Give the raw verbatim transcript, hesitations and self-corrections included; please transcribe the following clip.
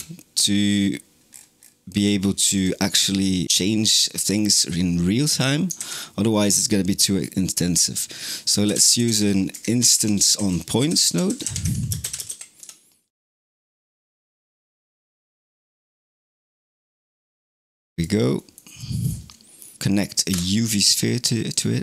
to be able to actually change things in real time. Otherwise it's going to be too intensive. So let's use an instance on points node. We go connect a U V sphere to, to it.